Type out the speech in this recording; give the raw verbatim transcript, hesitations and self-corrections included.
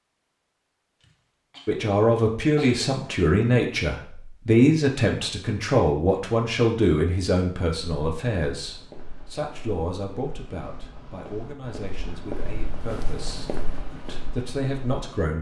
which are of a purely sumptuary nature. These attempt to control what one shall do in his own personal affairs. Such laws are brought about by organizations with a purpose, that they have not grown